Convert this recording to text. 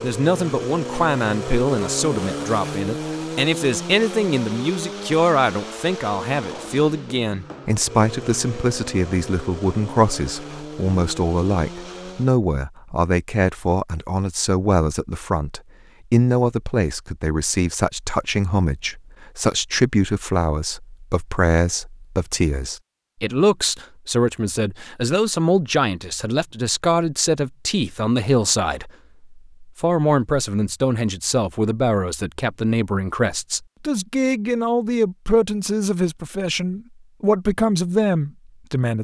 There's nothing but one quinine pill and a soda mint drop in it. And if there's anything in the music cure, I don't think I'll have it filled again. In spite of the simplicity of these little wooden crosses, almost all alike, nowhere are they cared for and honoured so well as at the front. In no other place could they receive such touching homage, such tribute of flowers, of prayers, of tears. It looks, Sir Richmond said, as though some old giantess had left a discarded set of teeth on the hillside. Far more impressive than Stonehenge itself were the barrows that capped the neighbouring crests. Does Gig and all the appurtenances of his profession, what becomes of them? Demanded